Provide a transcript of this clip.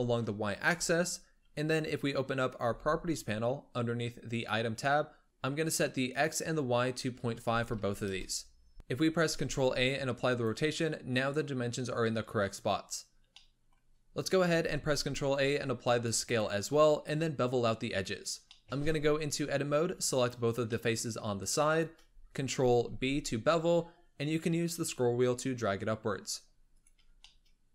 along the y-axis. And then if we open up our properties panel underneath the item tab, I'm going to set the X and the Y to 0.5 for both of these. If we press Ctrl A and apply the rotation, now the dimensions are in the correct spots. Let's go ahead and press Ctrl A and apply the scale as well, and then bevel out the edges. I'm going to go into edit mode, select both of the faces on the side, Ctrl B to bevel, and you can use the scroll wheel to drag it upwards.